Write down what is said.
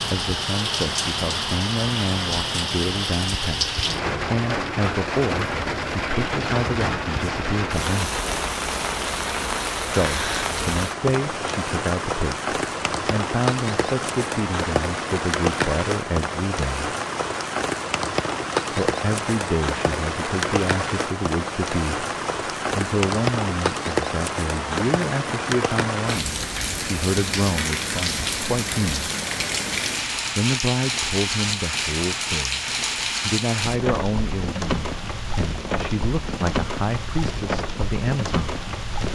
as the sun sets, he saw the same young man walking gaily down the path, and, as before, he pushed aside the rock and disappeared behind it. So, the next day, she took out the pigs, and found them such good feeding grounds that they grew fatter every day. For every day she had to take the asses to the woods to feed, until one morning, exactly a year after she had found the lion, she heard a groan which sounded quite near. Then the bride told him the whole story. She did not hide her own ill feeling, and she looked like a high priestess of the Amazon.